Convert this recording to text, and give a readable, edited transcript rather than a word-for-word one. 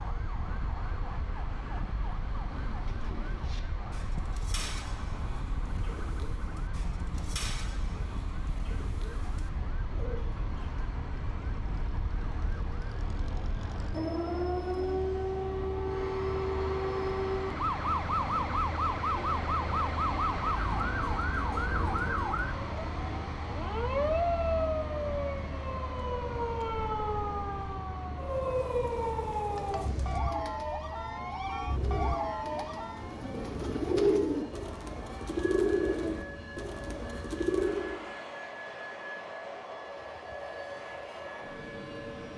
(no speech)